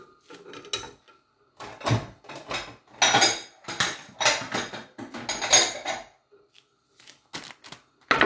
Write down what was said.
(no speech)